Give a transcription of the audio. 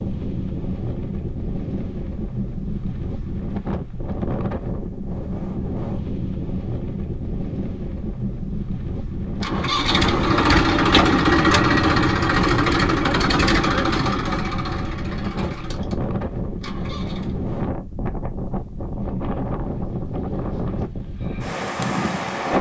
(no speech)